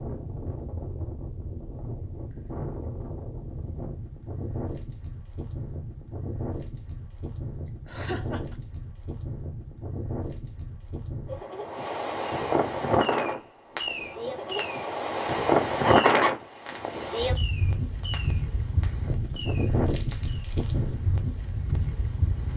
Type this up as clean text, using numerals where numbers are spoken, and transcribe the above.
Sip.